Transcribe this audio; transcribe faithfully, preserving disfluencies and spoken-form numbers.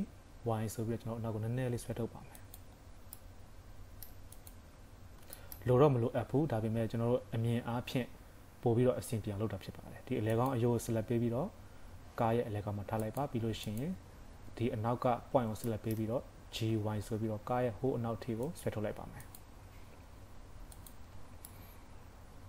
y ဆိုပြီးတော့ကျွန်တော်နောက်ကိုနည်းနည်းလေးဆွဲထုတ်ပါမယ်လိုတော့မလိုအပ်ဘူးဒါပေမဲ့ကျွန်တော်တို့အမြင်အားဖြင့်ပို့ပြီးတော့အဆင်ပြေအောင်လုပ်တာဖြစ်ပါတယ်ဒီအလဲကောင်းအယိုးကို select ပေးပြီးတော့ကားရဲ့အလဲကောင်းမှာထားလိုက်ပါပြီးလို့ရှိရင်ဒီအနောက်က point ကို select ပေးပြီးတော့ gy ဆိုပြီးတော့ကားရဲ့ဟိုးအနောက်ထိကိုဆွဲထုတ်လိုက်ပါမယ်